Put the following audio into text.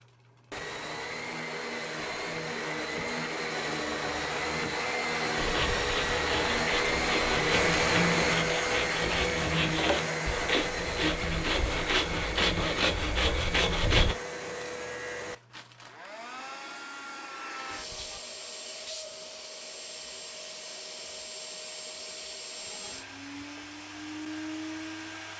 (no speech)